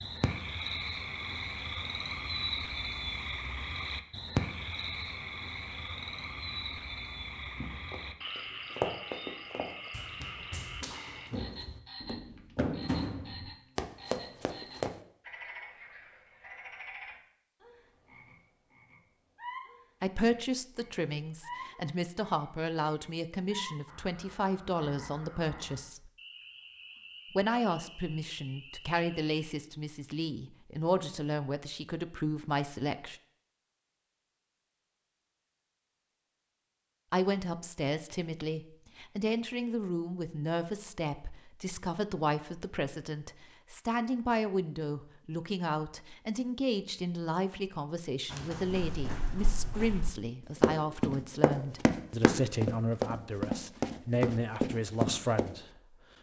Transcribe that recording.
I purchased the trimmings, and Mr. Harper allowed me a commission of $25 on the purchase. When I asked permission to carry the laces to Mrs. Lee in order to learn whether she could approve my selection, I went upstairs timidly, and entering the room with nervous step, discovered the wife of the President standing by a window, looking out, and engaged in lively conversation with a lady, Miss Grimsley, as I afterwards learned. A sit in honour of Abderus, naming it after his lost friend.